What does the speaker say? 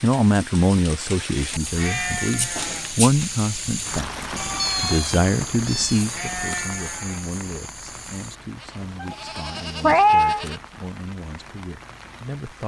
In all matrimonial associations there is, I believe, one constant fact: the desire to deceive the person with whom one lives as to some weak spot in one's character or in one's career. I never thought